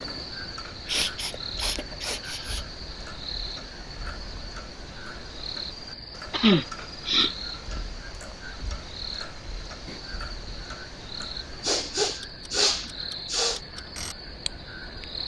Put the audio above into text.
(no speech)